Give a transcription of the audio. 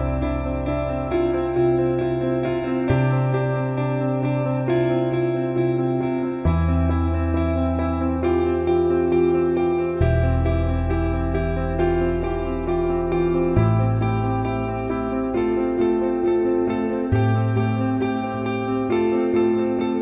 (no speech)